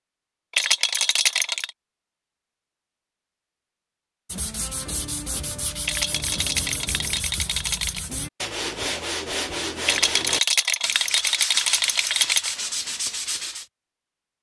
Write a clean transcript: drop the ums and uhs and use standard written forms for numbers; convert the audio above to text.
(no speech)